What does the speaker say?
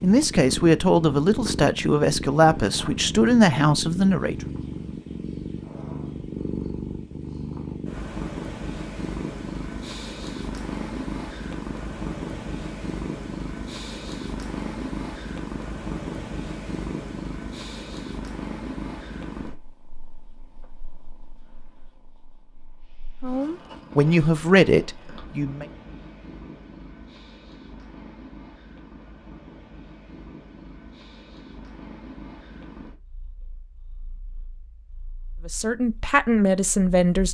In this case, we are told of a little statue of Aesculapius which stood in the house of the narrator. When you have read it, you may... A certain patent medicine vendors